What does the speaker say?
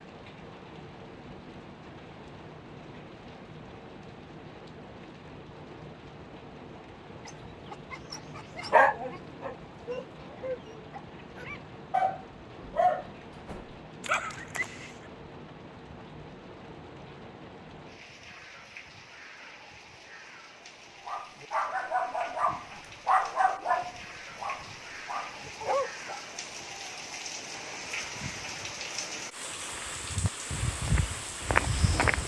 (no speech)